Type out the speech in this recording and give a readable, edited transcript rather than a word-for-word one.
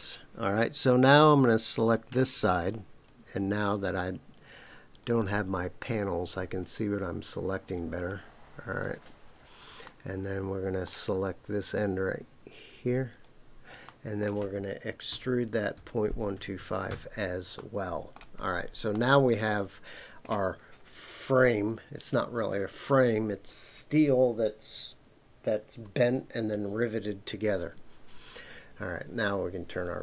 All right, so now I'm going to select this side, and now that I don't have my panels, I can see what I'm selecting better. All right, and then we're going to select this end right here, and then we're going to extrude that 0.125 as well. All right, so now we have our frame. It's not really a frame, it's steel that's bent and then riveted together. All right, now we can turn our